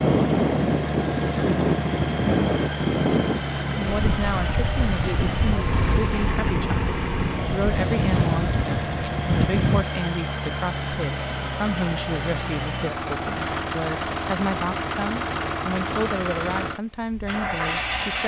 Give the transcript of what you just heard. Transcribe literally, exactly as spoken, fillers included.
In what is now a tricksy midget we see a busy, happy child, who rode every animal on the fence, from the big horse Andy to the cross kid, from whom she had rescued the sick Fulton, was "Has my box come?" and when told that it would arrive some time during the day, she said